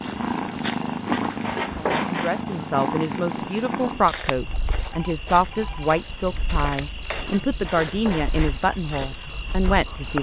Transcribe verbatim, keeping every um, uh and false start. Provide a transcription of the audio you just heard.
He dressed himself in his most beautiful frock coat and his softest white silk tie, and put the gardenia in his buttonhole, and went to see